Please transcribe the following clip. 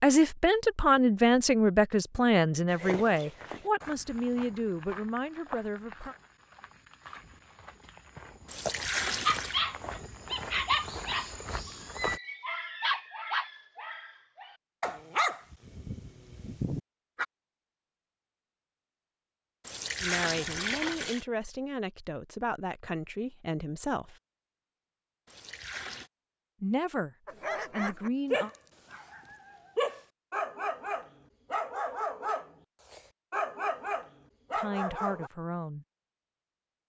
As if bent upon advancing Rebecca's plans in every way, what must Amelia do but remind her brother of her promise? Narrating many interesting anecdotes about that country and himself. Never! And the green... kind heart of her own.